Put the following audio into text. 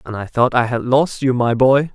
And I thought I had lost you, my boy.